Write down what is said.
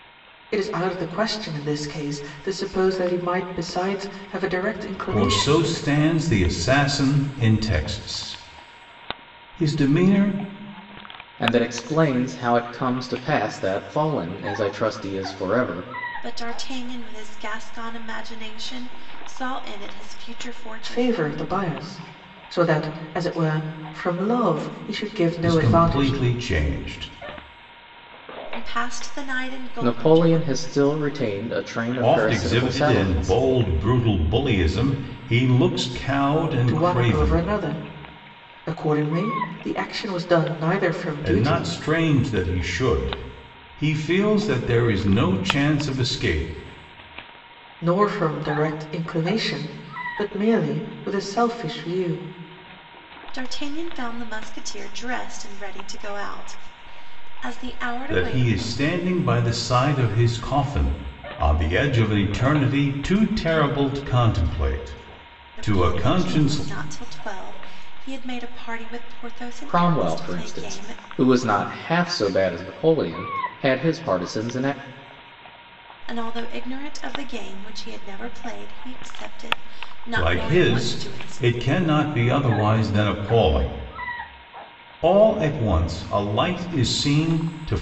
It is out of the question in this case to suppose that he might besides have a direct inclination. For so stands the assassin in Texas. His demeanor. And that explains how it comes to pass that, fallen, as I trust he is forever. But D'Artagnan, with his Gascon imagination, saw in it his future fortune. Favor of the bias, so that, as it were, from love he should give no advantage. Completely changed. And passed the night in gold. Napoleon has still retained a train of parasitical satellites. In bold, brutal bullyism, he looks cowed and craven. To one over another. Accordingly, the action was done neither from duty. And not strange that he should. He feels that there is no chance of escape. Nor from direct inclination, but merely with a selfish view. D'Artagnan found the Musketeer dressed and ready to go out. As the hour to wait, that he is standing by the side of his coffin, on the edge of an eternity too terrible to contemplate. To a conscience. Not till 12. He had made a party with Porthos and Cromwell, for instance, who was not half so bad as Napoleon, had his partisans in it. And although ignorant of the game which he had never played, he accepted. Not like his, it cannot be otherwise than appalling. All at once, a light is seen to